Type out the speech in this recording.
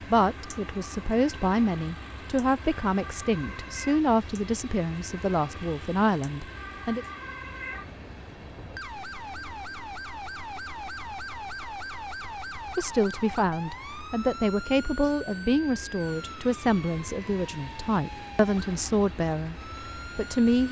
but it was supposed by many to have become extinct soon after the disappearance of the last wolf in Ireland, and it was still to be found, and that they were capable of being restored to a semblance of the original type. Servant and sword bearer, but to me